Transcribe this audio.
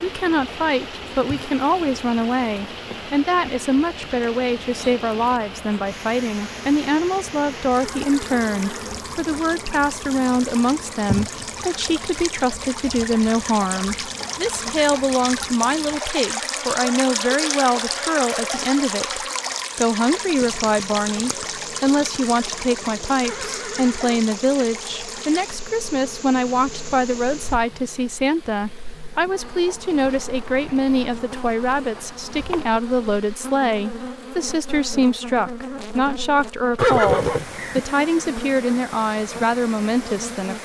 We cannot fight, but we can always run away. And that is a much better way to save our lives than by fighting. And the animals loved Dorothy in turn, for the word passed around amongst them that she could be trusted to do them no harm. This tail belonged to my little pig, for I know very well the curl at the end of it. Go hungry, replied Barney, unless you want to take my pipes and play in the village. The next Christmas, when I walked by the roadside to see Santa, I was pleased to notice a great many of the toy rabbits sticking out of the loaded sleigh. The sisters seemed struck, not shocked or appalled. The tidings appeared in their eyes rather momentous than